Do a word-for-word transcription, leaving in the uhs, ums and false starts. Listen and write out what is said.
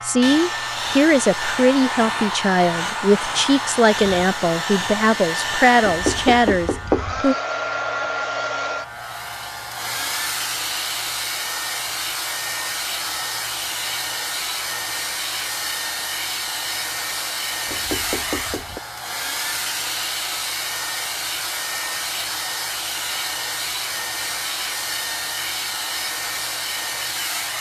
See? Here is a pretty healthy child, with cheeks like an apple, who babbles, prattles, chatters, who...